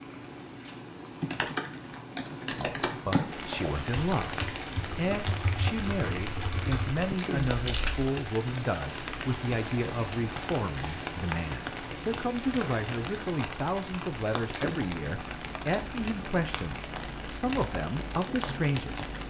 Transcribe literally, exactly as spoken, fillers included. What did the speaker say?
But she was in love, and she married, as many another fool woman does, with the idea of reforming the man. There come to the writer literally thousands of letters every year asking him questions, some of them of the strangest.